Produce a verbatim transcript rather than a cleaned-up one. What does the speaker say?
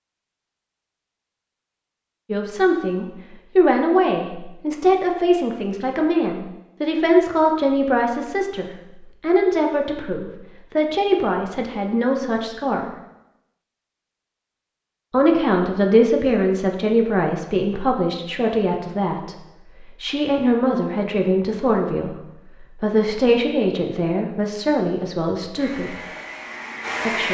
You've something. You ran away, instead of facing things like a man. The defense called Jennie Brice's sister, and endeavored to prove that Jennie Brice had had no such scar. On account of the disappearance of Jennie Brice being published shortly after that, she and her mother had driven to Thornville, but the station agent there was surly as well as stupid. Lecture